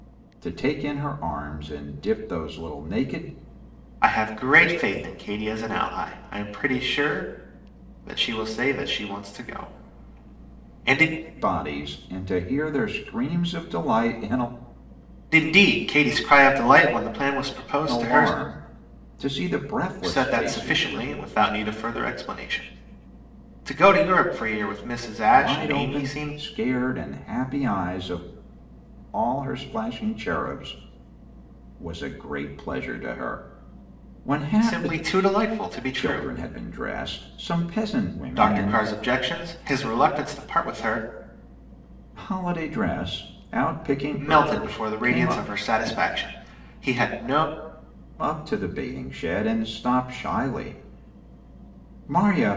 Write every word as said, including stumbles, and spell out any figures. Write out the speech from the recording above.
to take in her arms and dip those little naked... I have great faith in Katie as an ally. I am pretty sure that she will say that she wants to go. And in bodies, and to hear their screams of delight and a... Indeed, Katie's cry of delight when the plan was proposed to her. To see the breathless... Said that sufficiently, without need of further explanation. To go to Europe for a year with Missus Ashe and Amy seemed... scared and happy eyes of all her splashing cherubs was a great pleasure to her. When half simply too delightful to be true. Children had been dressed, some peasant women... Doctor Carr's objections, his reluctance to part with her... holiday dress, out picking... melted before the radiance of her satisfaction. He had no... up to the bathing shed and stopped shyly. Marya...